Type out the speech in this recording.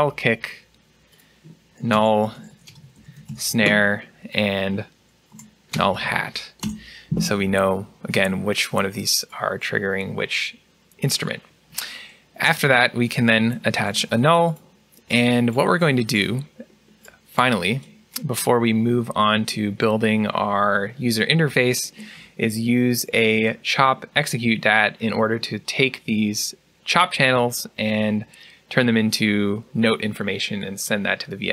null kick, null snare, and null hat. So we know, again, which one of these are triggering which instrument. After that, we can then attach a null. And what we're going to do, finally, before we move on to building our user interface, is use a chop execute dat in order to take these chop channels and turn them into note information and send that to the VM.